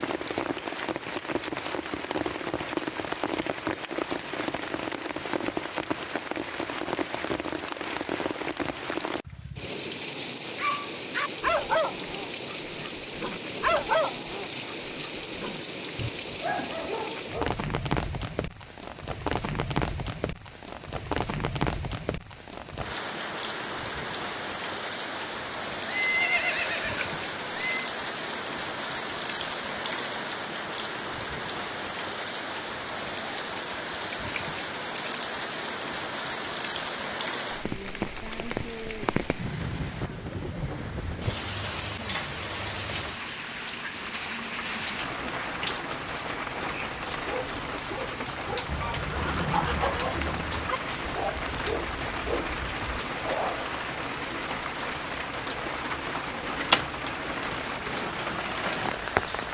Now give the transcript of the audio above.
(no speech)